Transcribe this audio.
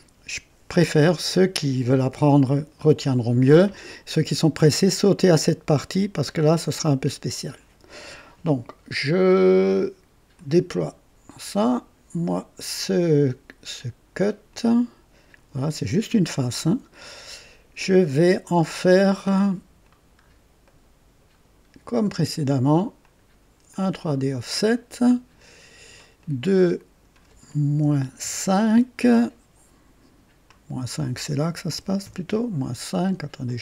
Je préfère ceux qui veulent apprendre retiendront mieux. Ceux qui sont pressés, sautez à cette partie parce que là, ce sera un peu spécial. Donc, je déploie ça. Moi, ce cut, voilà, c'est juste une face. Hein. Je vais en faire, comme précédemment, un 3D offset, 2 -5, -5 c'est là que ça se passe plutôt, -5, attendez,